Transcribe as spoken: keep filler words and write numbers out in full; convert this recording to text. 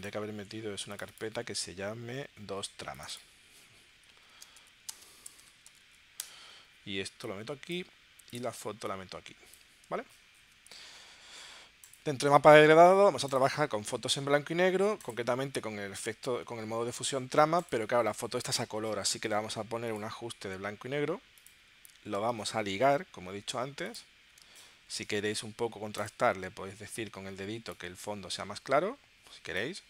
tendría que haber metido es una carpeta que se llame dos tramas. Y esto lo meto aquí y la foto la meto aquí, ¿vale? Dentro del mapa degradado vamos a trabajar con fotos en blanco y negro, concretamente con el efecto, con el modo de fusión trama, pero claro, la foto esta es a color, así que le vamos a poner un ajuste de blanco y negro. Lo vamos a ligar, como he dicho antes. Si queréis un poco contrastar, le podéis decir con el dedito que el fondo sea más claro, si queréis.